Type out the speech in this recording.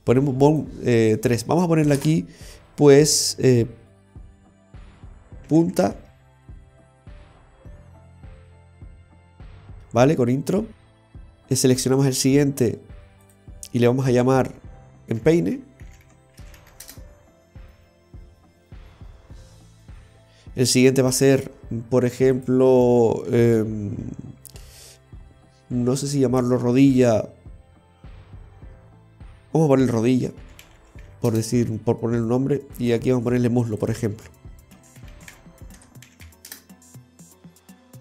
Ponemos bound 3. Vamos a ponerle aquí, pues, punta. Vale, con intro. Seleccionamos el siguiente y le vamos a llamar empeine. El siguiente va a ser, por ejemplo, no sé si llamarlo rodilla. Vamos a poner rodilla, por poner un nombre. Y aquí vamos a ponerle muslo, por ejemplo.